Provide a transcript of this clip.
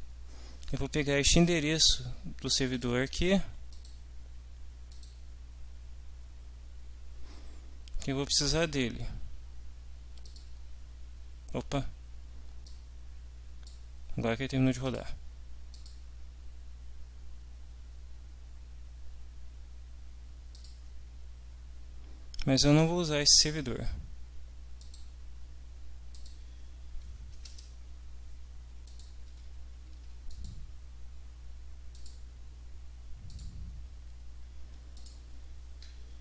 Eu vou pegar este endereço do servidor aqui. Eu vou precisar dele. Opa! Agora que ele terminou de rodar. Mas eu não vou usar esse servidor.